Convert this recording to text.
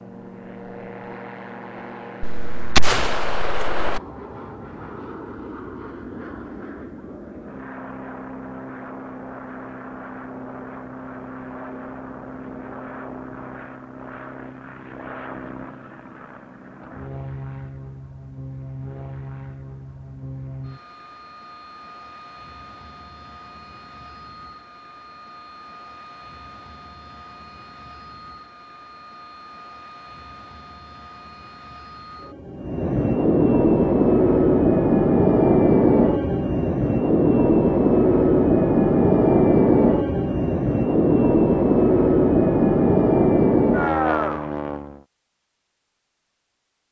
(no speech)